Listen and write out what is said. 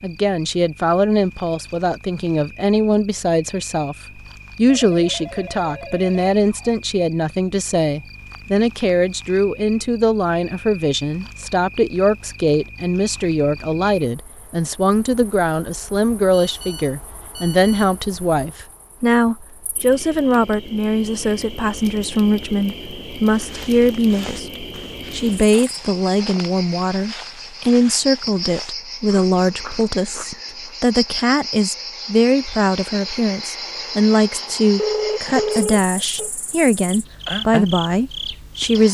Again, she had followed an impulse without thinking of anyone besides herself. Usually she could talk, but in that instant she had nothing to say. Then a carriage drew into the line of her vision, stopped at York's gate, and Mr. York alighted and swung to the ground a slim girlish figure, and then helped his wife. Now, Joseph and Robert, Mary's associate passengers from Richmond, must here be noticed. She bathed the leg in warm water and encircled it with a large poultice. That the cat is very proud of her appearance and likes to cut a dash. Here again, by the by, she